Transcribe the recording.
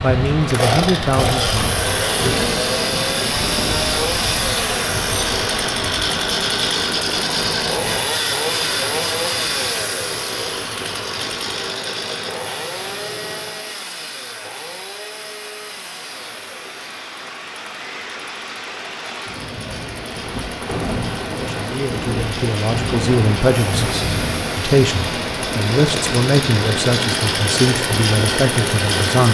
by means of 100,000 pounds. Theological zeal and prejudices, reputation, and lists were making where such as were conceived to be uneffective to their design.